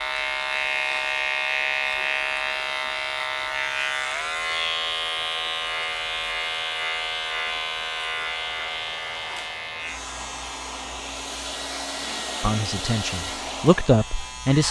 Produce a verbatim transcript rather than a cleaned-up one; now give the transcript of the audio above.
On his attention, looked up, and his